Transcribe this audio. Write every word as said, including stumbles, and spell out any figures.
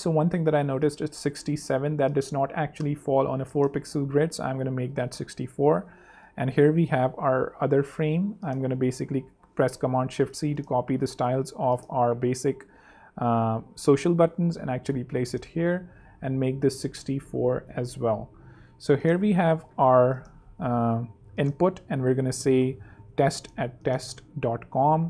So one thing that I noticed is sixty-seven, that does not actually fall on a four pixel grid. So I'm going to make that sixty-four. And here we have our other frame. I'm going to basically press Command Shift C to copy the styles of our basic uh, social buttons and actually place it here and make this sixty-four as well. So here we have our uh, input, and we're going to say test at test dot com.